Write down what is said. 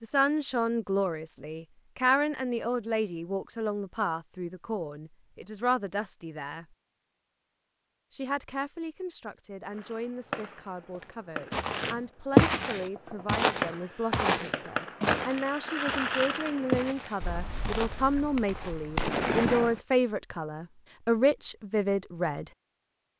The sun shone gloriously. Karen and the old lady walked along the path through the corn. It was rather dusty there. She had carefully constructed and joined the stiff cardboard covers, and plentifully provided them with blotting paper. And now she was embroidering the linen cover with autumnal maple leaves in Dora's favourite colour, a rich, vivid red.